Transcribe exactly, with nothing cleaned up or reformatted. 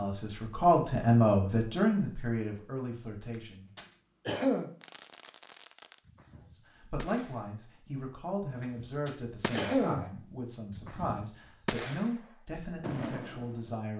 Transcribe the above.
analysis recalled to M O that during the period of early flirtation, but likewise, he recalled having observed at the same time, with some surprise, that no definitely sexual desire